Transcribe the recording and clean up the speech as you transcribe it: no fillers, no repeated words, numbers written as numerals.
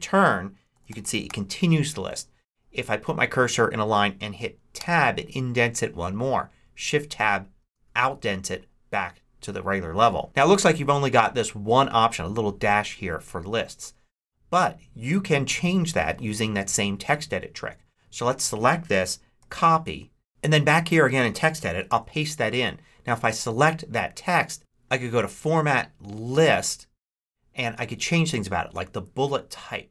turn, you can see it continues to list. If I put my cursor in a line and hit Tab, it indents it one more. Shift Tab outdents it back to the regular level. Now it looks like you've only got this one option, a little dash here for lists. But you can change that using that same text edit trick. So let's select this, copy, and then back here again in text edit I'll paste that in. Now if I select that text I could go to Format, List, and I could change things about it like the bullet type.